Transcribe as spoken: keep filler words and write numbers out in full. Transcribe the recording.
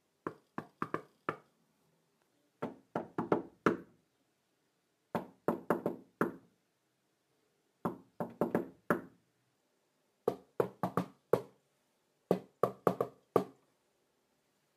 (no speech)